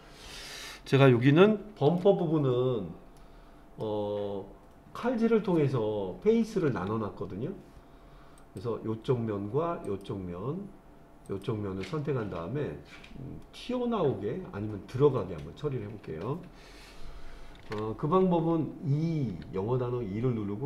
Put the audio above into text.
제가 여기는 범퍼 부분은 칼질을 통해서 페이스를 나눠 놨거든요. 그래서 이쪽 면과 이쪽 면을 선택한 다음에 튀어나오게 아니면 들어가게 한번 처리를 해볼게요. 그 방법은 영어 단어 2를 누르고